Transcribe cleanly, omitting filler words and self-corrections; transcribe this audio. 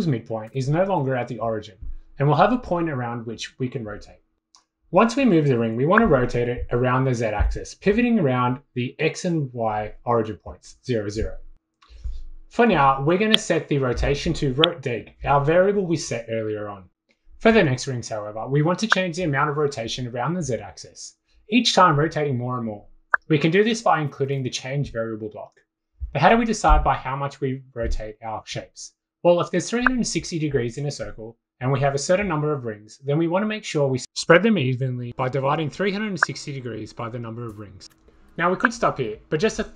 midpoint is no longer at the origin, and we'll have a point around which we can rotate. Once we move the ring, we want to rotate it around the z-axis, pivoting around the x and y origin points, 0, 0. For now, we're going to set the rotation to rotdeg, our variable we set earlier on. For the next rings, however, we want to change the amount of rotation around the z-axis, each time rotating more and more. We can do this by including the change variable block. But how do we decide by how much we rotate our shapes? Well, if there's 360 degrees in a circle, and we have a certain number of rings, then we want to make sure we spread them evenly by dividing 360 degrees by the number of rings. Now we could stop here, but just